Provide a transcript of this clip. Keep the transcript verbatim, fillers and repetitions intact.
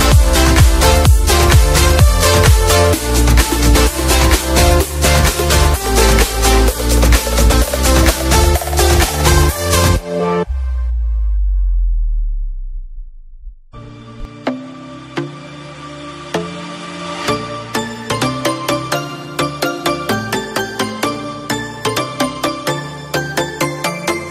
(no speech)